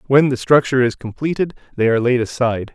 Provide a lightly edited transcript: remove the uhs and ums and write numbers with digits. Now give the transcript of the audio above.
When the structure is completed, they are laid aside.